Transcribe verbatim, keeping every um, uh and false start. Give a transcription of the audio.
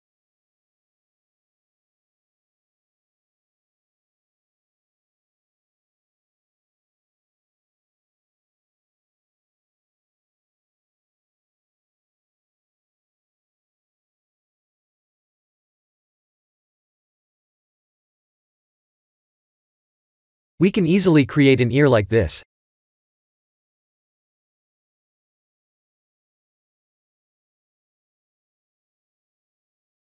We can easily create an ear like this.